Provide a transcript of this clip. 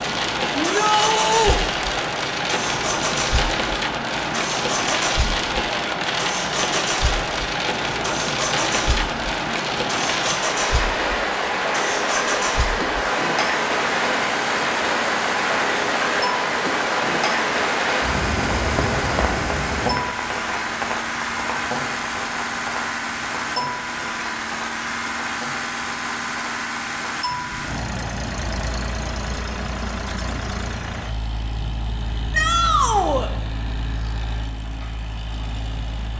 No!